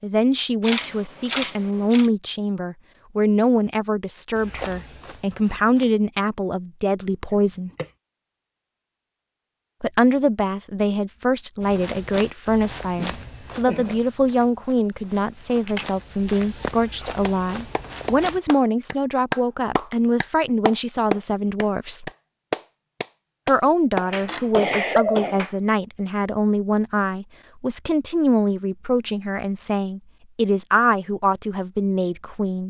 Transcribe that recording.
Then she went to a secret and lonely chamber where no one ever disturbed her, and compounded an apple of deadly poison. But under the bath they had first lighted a great furnace fire, so that the beautiful young Queen could not save herself from being scorched alive. When it was morning, Snowdrop woke up, and was frightened when she saw the 7 dwarfs. Her own daughter, who was as ugly as the night and had only one eye, was continually reproaching her and saying, "It is I who ought to have been made queen.